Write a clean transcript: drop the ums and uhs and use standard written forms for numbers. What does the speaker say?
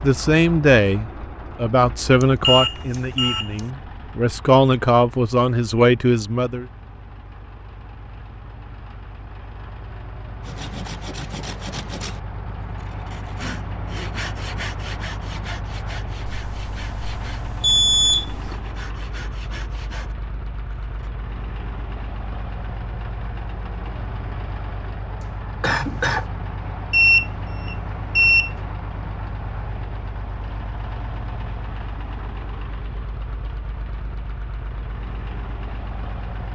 The same day, about 7 o'clock in the evening, Raskolnikov was on his way to his mother.